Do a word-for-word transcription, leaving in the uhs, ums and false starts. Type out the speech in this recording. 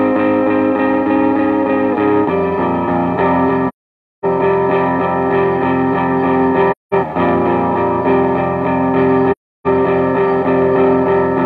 (no speech)